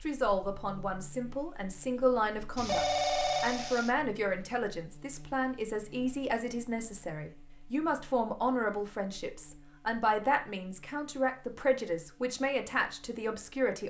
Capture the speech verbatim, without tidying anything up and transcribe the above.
resolve upon one simple and single line of conduct. And for a man of your intelligence, this plan is as easy as it is necessary. You must form honourable friendships, and by that means counteract the prejudice which may attach to the obscurity